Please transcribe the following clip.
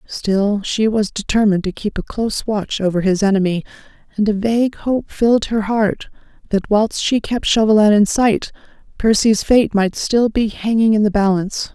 Still, she was determined to keep a close watch over his enemy, and a vague hope filled her heart that whilst she kept Chauvelin in sight, Percy's fate might still be hanging in the balance.